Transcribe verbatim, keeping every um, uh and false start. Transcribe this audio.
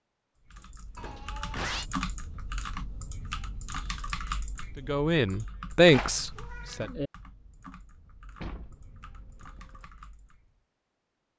To go in. Thanks, said